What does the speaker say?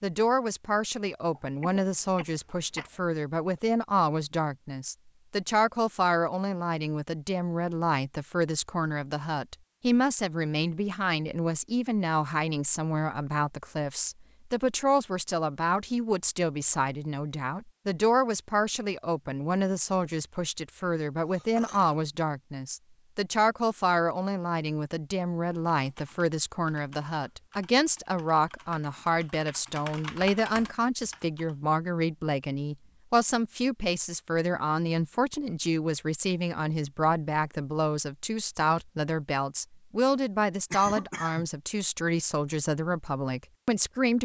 The door was partially open. One of the soldiers pushed it further, but within all was darkness, the charcoal fire only lighting with a dim red light the furthest corner of the hut. He must have remained behind and was even now hiding somewhere about the cliffs. The patrols were still about. He would still be sighted, no doubt. The door was partially open. One of the soldiers pushed it further, but within all was darkness, the charcoal fire only lighting with a dim red light the furthest corner of the hut. Against a rock on the hard bed of stone lay the unconscious figure of Marguerite Blakeney, while some few paces further on the unfortunate Jew was receiving on his broad back the blows of 2 stout leather belts, wielded by the stolid arms of 2 sturdy soldiers of the Republic. When screamed